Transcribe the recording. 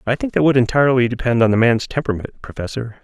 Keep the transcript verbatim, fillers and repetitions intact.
I think that would entirely depend on the man's temperament, Professor.